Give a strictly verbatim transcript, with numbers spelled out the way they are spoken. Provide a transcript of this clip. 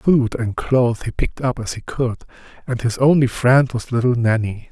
food and clothes he picked up as he could, and his only friend was little Nanny.